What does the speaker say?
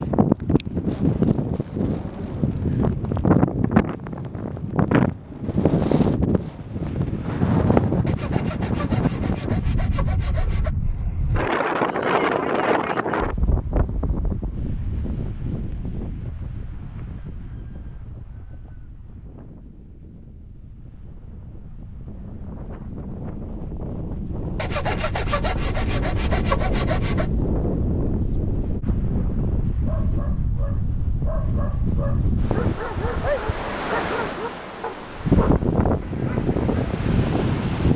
(no speech)